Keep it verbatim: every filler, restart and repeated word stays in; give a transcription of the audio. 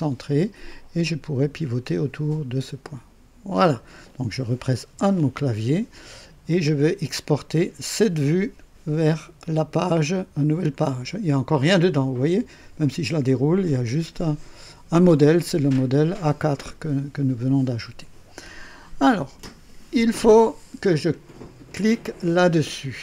centré et je pourrais pivoter autour de ce point. Voilà, donc je represse un de mon clavier et je vais exporter cette vue vers la page, une nouvelle page. Il n'y a encore rien dedans, vous voyez, même si je la déroule, il y a juste un, un modèle, c'est le modèle A quatre que, que nous venons d'ajouter. Alors, il faut que je clique là-dessus.